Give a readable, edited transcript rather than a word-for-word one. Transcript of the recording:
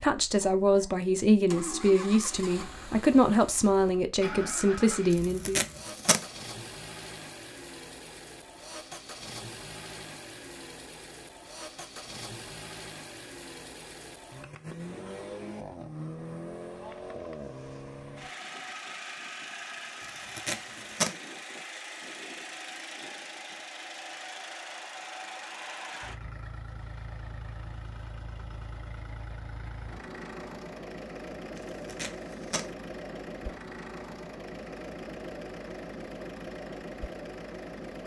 Touched as I was by his eagerness to be of use to me, I could not help smiling at Jacob's simplicity and enthusiasm.